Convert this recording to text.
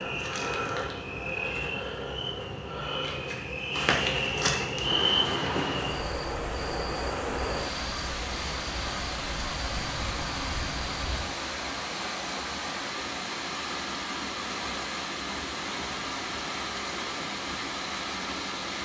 (no speech)